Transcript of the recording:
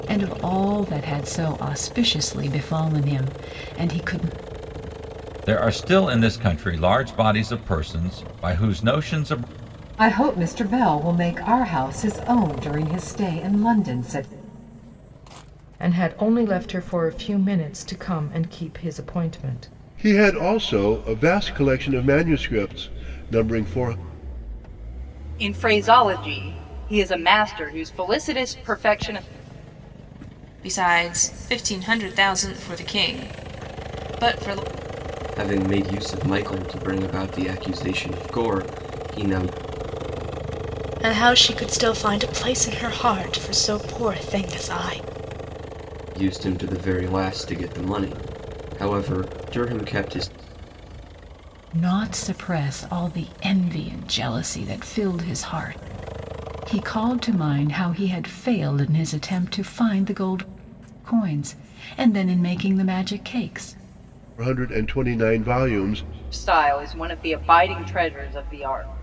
and of all that had so auspiciously befallen him, and he couldn't. There are still in this country large bodies of persons by whose notions of... I hope Mr. Bell will make our house his own during his stay in London, said... and had only left her for a few minutes to come and keep his appointment. He had also a vast collection of manuscripts, numbering 4... In phraseology, he is a master whose felicitous perfection of... Besides, 1,500,000 for the king. But for... Having made use of Michael to bring about the accusation of Gore, he now... And how she could still find a place in her heart for so poor a thing as I. Used him to the very last to get the money. However, Durham kept his... Not suppress all the envy and jealousy that filled his heart. He called to mind how he had failed in his attempt to find the gold coins, and then in making the magic cakes. 129 volumes. Style is one of the abiding treasures of the art.